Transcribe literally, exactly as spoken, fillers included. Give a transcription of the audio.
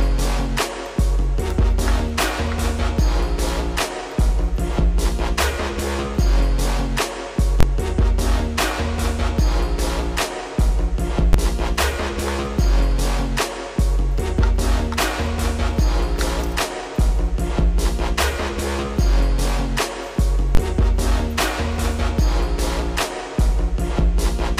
(no speech)